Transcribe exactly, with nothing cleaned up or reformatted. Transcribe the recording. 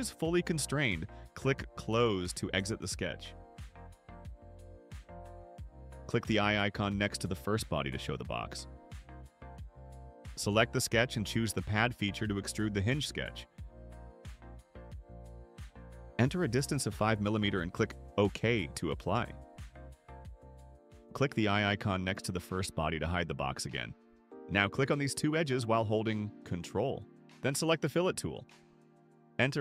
is fully constrained. Click Close to exit the sketch. Click the eye icon next to the first body to show the box. Select the sketch and choose the pad feature to extrude the hinge sketch. Enter a distance of five millimeters and click OK to apply. Click the eye icon next to the first body to hide the box again. Now click on these two edges while holding Control. Then select the Fillet tool. Enter